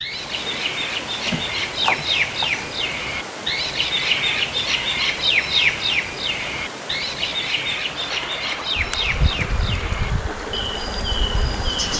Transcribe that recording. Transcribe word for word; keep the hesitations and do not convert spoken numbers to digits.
(no speech)